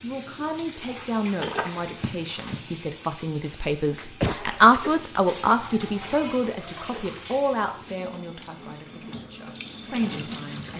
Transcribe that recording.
"You will kindly take down notes from my dictation," he said, fussing with his papers. "And afterwards I will ask you to be so good as to copy it all out there on your typewriter for signature. Changing times, I